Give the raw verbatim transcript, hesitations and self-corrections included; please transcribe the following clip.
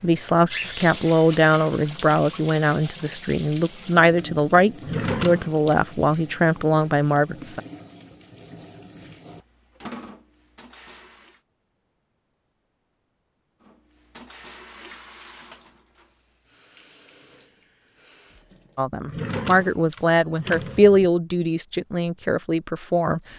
but he slouched his cap low down over his brow as he went out into the street and looked neither to the right nor to the left while he tramped along by Margaret's side. Them. Margaret was glad when her filial duties gently and carefully performed,